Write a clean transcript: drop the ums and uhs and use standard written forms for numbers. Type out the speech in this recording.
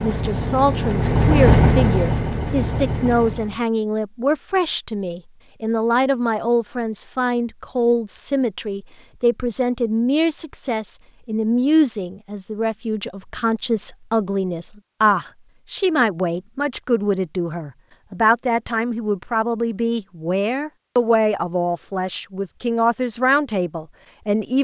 Mr. Saltram's queer figure, his thick nose and hanging lip, were fresh to me. In the light of my old friend's fine cold symmetry they presented mere success in amusing as the refuge of conscious ugliness. Ah, she might wait. Much good would it do her? About that time he would probably be where? The way of all flesh with King Arthur's Round Table, and even